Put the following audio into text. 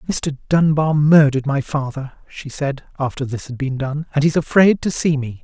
"Mr. Dunbar murdered my father," she said, after this had been done, "and he's afraid to see me.